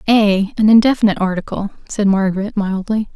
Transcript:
"A, an indefinite article," said Margaret mildly.